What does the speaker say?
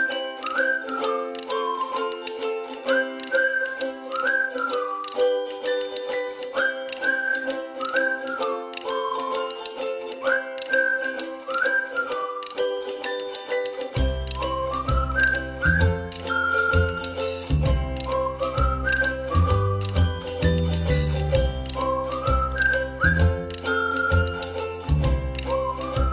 (no speech)